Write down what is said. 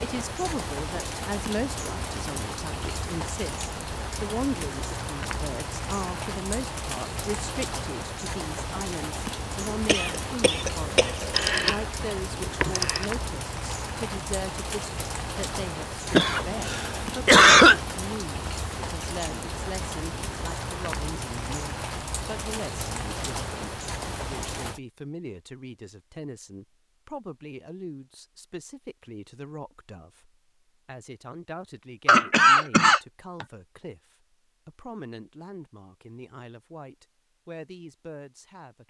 It is probable that, as most writers on the subject insist, the wanderings of these birds are, for the most part, restricted to these islands and on their food forests, like those which cause locusts to desert a district that they have stripped bare, but the moon that has learned its lesson, like the robins in the moon. But the rest is different, which will be familiar to readers of Tennyson, probably alludes specifically to the rock dove, as it undoubtedly gave its name to Culver Cliff, a prominent landmark in the Isle of Wight, where these birds have